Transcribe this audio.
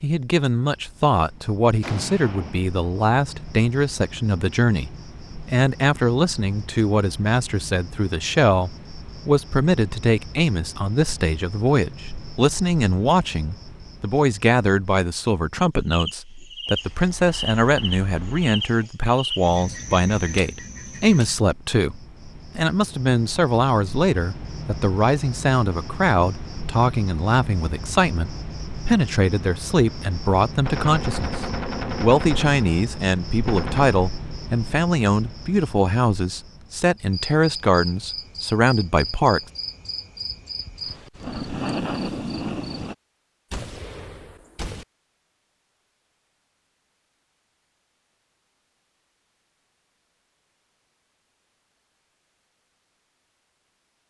He had given much thought to what he considered would be the last dangerous section of the journey, and after listening to what his master said through the shell, was permitted to take Amos on this stage of the voyage. Listening and watching, the boys gathered by the silver trumpet notes that the princess and her retinue had re-entered the palace walls by another gate. Amos slept too, and it must have been several hours later that the rising sound of a crowd, talking and laughing with excitement, penetrated their sleep and brought them to consciousness. Wealthy Chinese and people of title and family-owned beautiful houses set in terraced gardens surrounded by parks